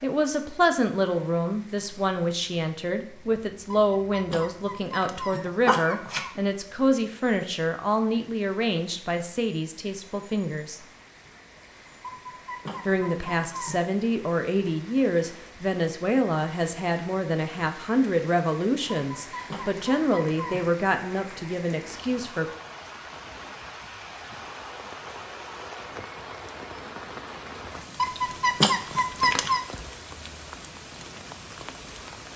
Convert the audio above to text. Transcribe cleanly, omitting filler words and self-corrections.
It was a pleasant little room, this one which she entered, with its low windows looking out toward the river, and its cozy furniture all neatly arranged by Sadie's tasteful fingers. During the past 70 or 80 years, Venezuela has had more than 100 revolutions, but generally they were gotten up to give an excuse for